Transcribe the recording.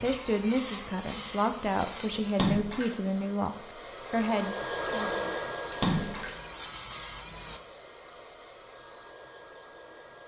There stood Mrs. Cutter, locked out, for she had no key to the new lock. Her head